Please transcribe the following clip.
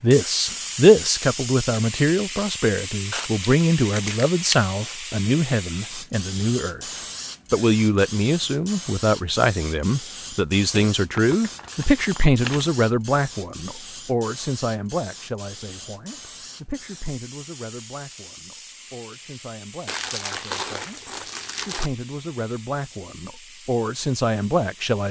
This, coupled with our material prosperity, will bring into our beloved South a new heaven and a new earth. But will you let me assume, without reciting them, that these things are true? The picture painted was a rather black one. Or, since I am black, shall I say white? The picture painted was a rather black one. Or, since I am black, shall I say white? The picture painted was a rather black one. Or, since I am black, shall I